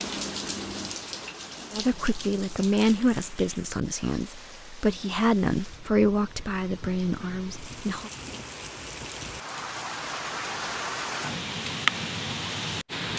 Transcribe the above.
rather quickly, like a man who has business on his hands. But he had none, for he walked by the Brandon Arms and